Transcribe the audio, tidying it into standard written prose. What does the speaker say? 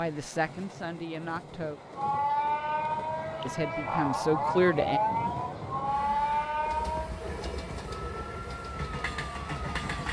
By the second Sunday in October, this had become so clear to anyone.